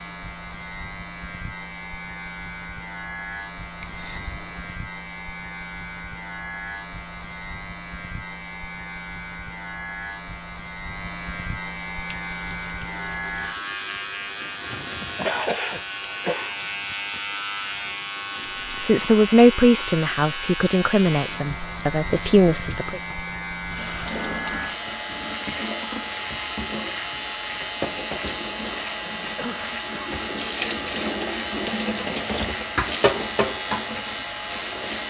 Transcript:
Since there was no priest in the house who could incriminate them, however, the fewness of the priest.